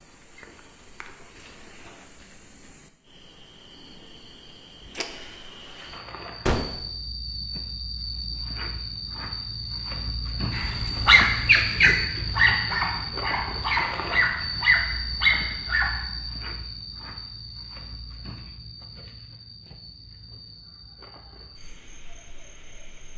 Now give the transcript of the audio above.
(no speech)